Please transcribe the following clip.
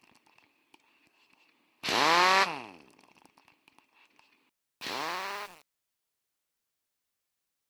(no speech)